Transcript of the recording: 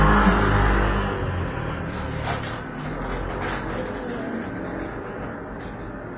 (no speech)